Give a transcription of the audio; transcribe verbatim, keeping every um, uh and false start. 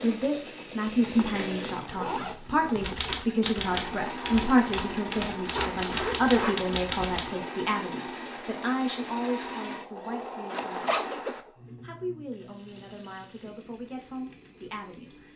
With this, Matthew's companions stopped talking, partly because she was out of breath, and partly because they had reached the runway. Other people may call that place the Avenue, but I shall always call it the White Queen. Have we really only another mile to go before we get home? The Avenue.